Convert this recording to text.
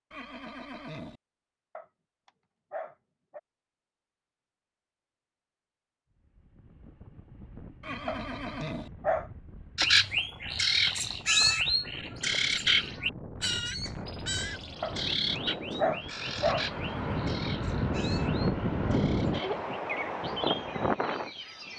(no speech)